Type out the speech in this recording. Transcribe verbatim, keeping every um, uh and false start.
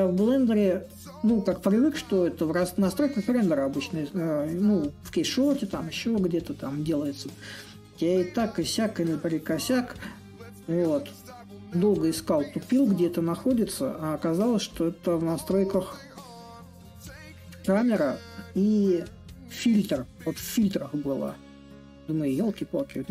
В Blender, ну, как привык, что это в настройках рендера обычно, ну, в кейшоте, там, еще где-то там делается. Я и так, и сяк, и наперекосяк, вот. Долго искал, тупил, где это находится, а оказалось, что это в настройках камера и фильтр. Вот в фильтрах было. Думаю, елки-палки,